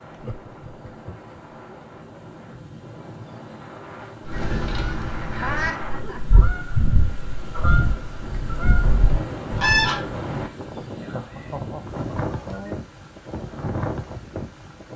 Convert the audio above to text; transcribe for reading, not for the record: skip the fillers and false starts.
(no speech)